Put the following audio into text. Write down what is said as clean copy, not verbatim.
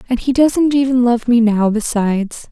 And he doesn't even love me now besides.